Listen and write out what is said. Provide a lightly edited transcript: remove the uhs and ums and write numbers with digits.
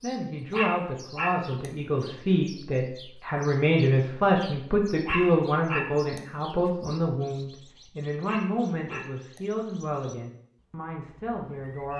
Then he drew out the claws of the eagle's feet that had remained in his flesh and put the peel of one of the golden apples on the wound, and in one moment it was healed and well again. Mine still, dear Dora.